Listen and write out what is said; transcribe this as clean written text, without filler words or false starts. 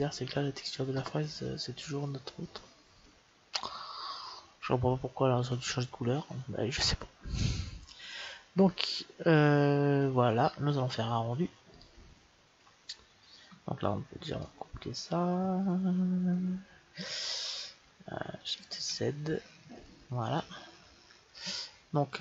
c'est que là la texture de la fraise c'est toujours notre autre. Je comprends pas pourquoi là ils ont dû changer de couleur, mais je sais pas. Donc voilà, nous allons faire un rendu. Donc là on peut dire on va copier ça. Shift Z. Voilà. Donc